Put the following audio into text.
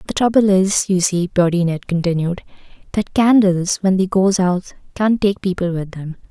The trouble is, you see, BirdieNet continued, that candles, when they goes out, can't take people with them.